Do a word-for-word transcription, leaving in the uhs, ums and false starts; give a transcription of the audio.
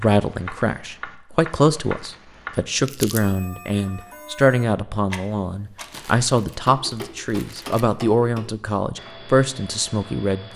rattle and crash, quite close to us, that shook the ground, and, starting out upon the lawn, I saw the tops of the trees about the Oriental College burst into smoky red